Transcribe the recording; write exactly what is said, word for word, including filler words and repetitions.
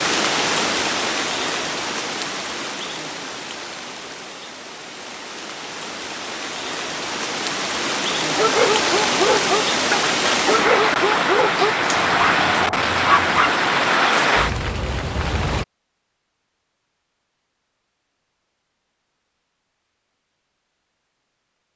(no speech)